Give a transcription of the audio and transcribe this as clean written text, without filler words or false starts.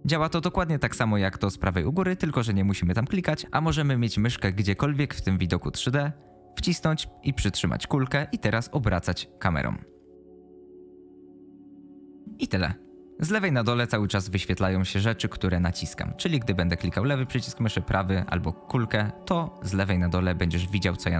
Działa to dokładnie tak samo jak to z prawej u góry, tylko że nie musimy tam klikać, a możemy mieć myszkę gdziekolwiek w tym widoku 3D, wcisnąć i przytrzymać kulkę i teraz obracać kamerą. I tyle. Z lewej na dole cały czas wyświetlają się rzeczy, które naciskam, czyli gdy będę klikał lewy przycisk myszy, prawy albo kulkę, to z lewej na dole będziesz widział, co ja